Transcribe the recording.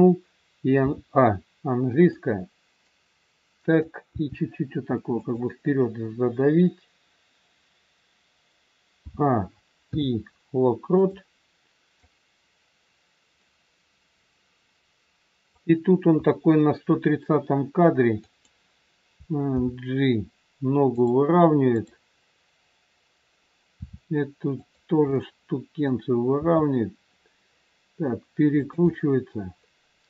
и английская. Так, и чуть-чуть вот так вот как бы вперед задавить. И локрот. И тут он такой на 130 кадре. G ногу выравнивает. Эту тоже штукенцию выравнивает. Так, перекручивается.